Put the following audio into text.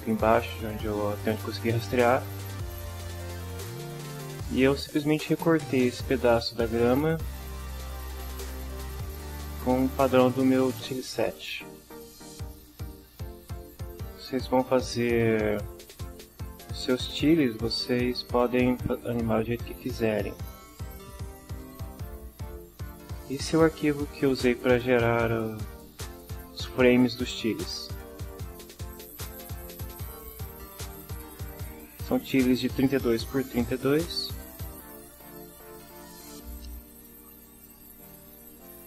aqui embaixo, onde eu consegui rastrear. E eu simplesmente recortei esse pedaço da grama com o padrão do meu tileset. Vocês vão fazer seus tiles, vocês podem animar do jeito que quiserem. Esse é o arquivo que eu usei para gerar os frames dos tiles. São tiles de 32 por 32.